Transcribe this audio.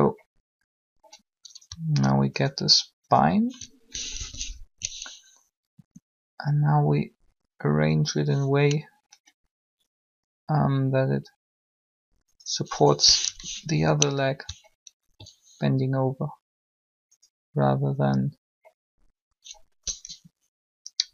So now we get the spine, and now we arrange it in a way that it supports the other leg bending over rather than